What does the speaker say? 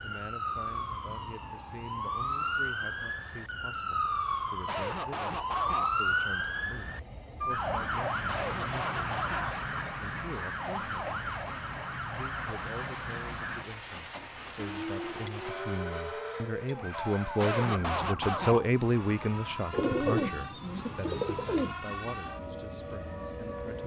The man of science thought he had foreseen the only three hypotheses possible: the return of Hitler, the return to the moon, or stagnation of the nuclear weapon. And here a fourth hypothesis, proved with all the terrors of the infinite, surged up in between them, able to employ the means which had so ably weakened the shock of Archer, that is to say, by water fused as springs in the cartouche.